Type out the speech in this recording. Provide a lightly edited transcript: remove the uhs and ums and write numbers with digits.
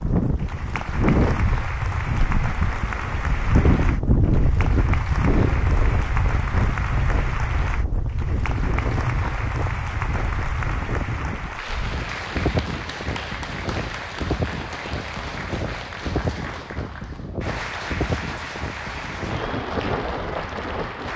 (no speech)